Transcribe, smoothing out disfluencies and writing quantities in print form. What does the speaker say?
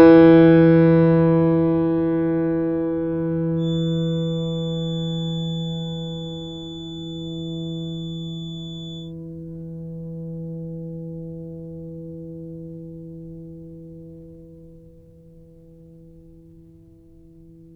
(no speech)